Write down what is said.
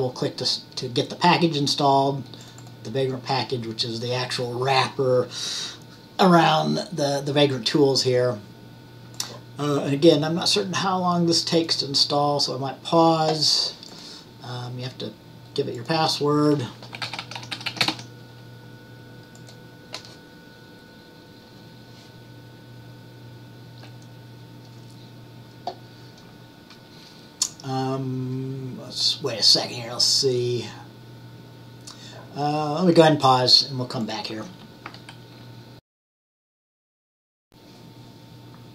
We'll click to get the package installed, the Vagrant package, which is the actual wrapper around the Vagrant tools here. And again, I'm not certain how long this takes to install, so I might pause. You have to give it your password. Let's wait a second here, let's see. Let me go ahead and pause and we'll come back here.